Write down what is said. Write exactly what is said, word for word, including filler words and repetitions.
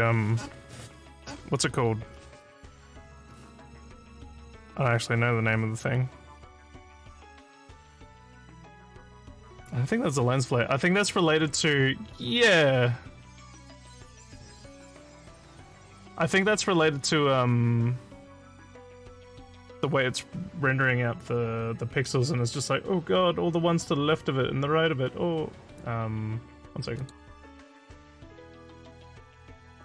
um, what's it called? I don't actually know the name of the thing. I think that's a lens flare. I think that's related to, yeah. I think that's related to um the way it's rendering out the the pixels, and it's just like, oh god, all the ones to the left of it and the right of it. Oh, um, one second.